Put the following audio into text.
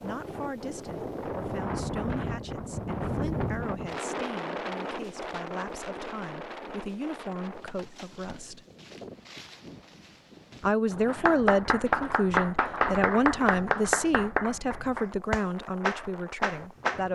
Not far distant were found stone hatchets and flint arrowheads stained and encased by lapse of time with a uniform coat of rust. I was therefore led to the conclusion that at one time the sea must have covered the ground on which we were treading, that